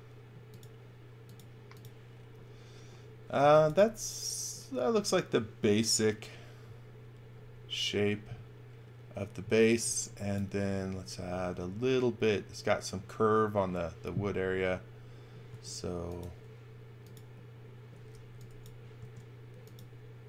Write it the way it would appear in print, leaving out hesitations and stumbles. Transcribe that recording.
That looks like the basic shape of the base, and then let's add a little bit. It's got some curve on the wood area, so